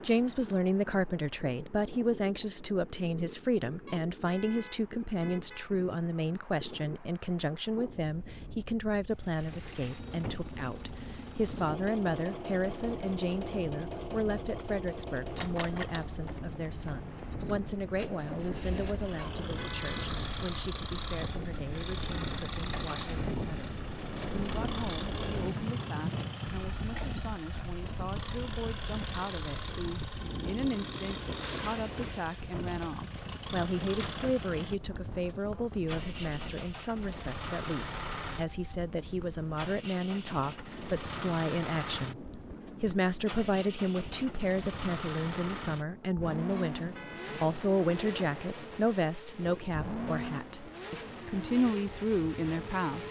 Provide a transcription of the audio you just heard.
James was learning the carpenter trade, but he was anxious to obtain his freedom, and finding his two companions true on the main question, in conjunction with them, he contrived a plan of escape and took out. His father and mother, Harrison and Jane Taylor, were left at Fredericksburg to mourn the absence of their son. Once in a great while, Lucinda was allowed to go to church, when she could be spared from her daily routine of cooking, washing, etc. When he got home, he opened the sack and was much astonished when he saw a little boy jump out of it, who, in an instant, caught up the sack and ran off. While he hated slavery, he took a favorable view of his master in some respects at least, as he said that he was a moderate man in talk, but sly in action. His master provided him with 2 pairs of pantaloons in the summer and 1 in the winter, also a winter jacket, no vest, no cap or hat. Continually threw in their path